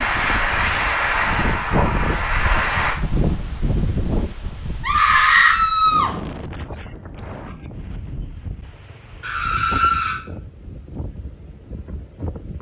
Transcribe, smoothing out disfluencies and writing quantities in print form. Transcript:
(no speech)